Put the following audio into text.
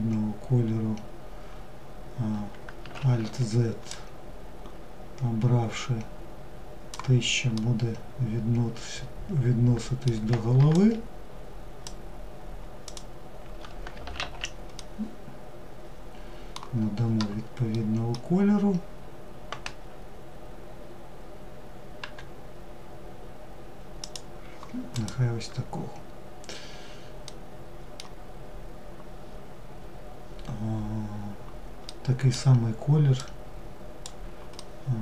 кольору Alt-Z, обравши те, що буде відноситись до голови. Надамо відповідного кольору. Нехай ось такого. Такий самий колір